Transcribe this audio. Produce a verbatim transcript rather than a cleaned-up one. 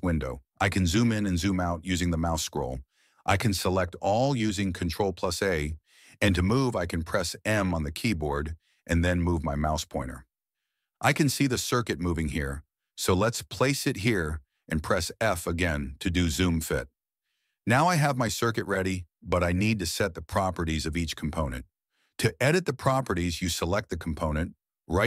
window. I can zoom in and zoom out using the mouse scroll. I can select all using Control plus A, and to move I can press M on the keyboard and then move my mouse pointer. I can see the circuit moving here, so let's place it here and press F again to do zoom fit. Now I have my circuit ready, but I need to set the properties of each component. To edit the properties, you select the component,